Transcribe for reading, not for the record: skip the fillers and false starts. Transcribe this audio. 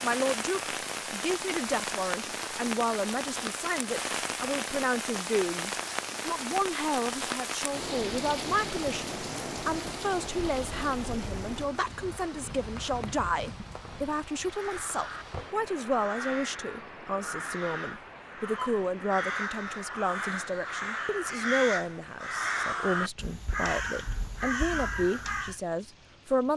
My Lord Duke gives me the death warrant, and while Her Majesty signs it, I will pronounce his doom. Not one hair of his head shall fall without my permission, and the first who lays hands on him until that consent is given shall die. If I have to shoot him myself, quite as well as I wish to, answered Sir Norman, with a cool and rather contemptuous glance in his direction. Prudence is nowhere in the house, said Ormiston quietly. And will not be, she says, for a month